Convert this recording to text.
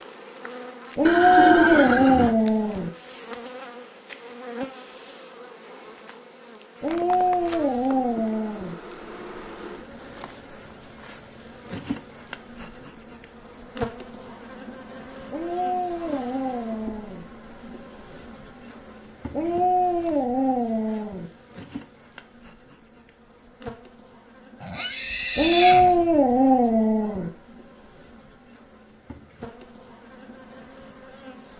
(no speech)